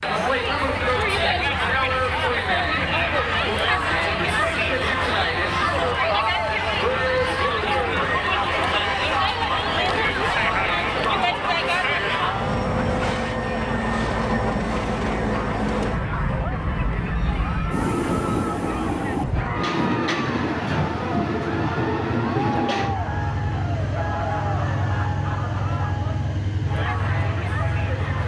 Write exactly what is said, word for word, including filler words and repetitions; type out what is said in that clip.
(no speech)